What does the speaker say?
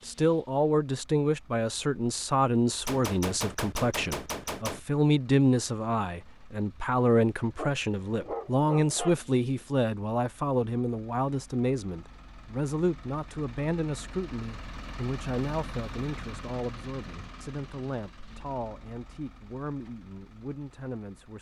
Still, all were distinguished by a certain sodden swarthiness of complexion, a filmy dimness of eye, and pallor and compression of lip. Long and swiftly he fled, while I followed him in the wildest amazement, resolute not to abandon a scrutiny in which I now felt an interest all-absorbing. Accidental lamp, tall, antique, worm-eaten, wooden tenements were